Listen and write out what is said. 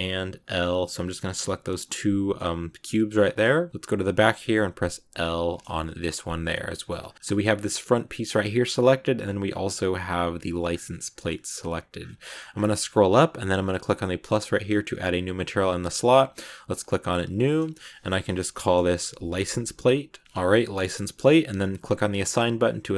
and L. So I'm just going to select those two cubes right there. Let's go to the back here and press L on this one there as well. So we have this front piece right here selected, and then we also have the license plate selected. I'm going to scroll up, and then I'm going to click on the plus right here to add a new material in the slot. Let's click on it, new, and I can just call this license plate. All right, license plate, and then click on the assign button to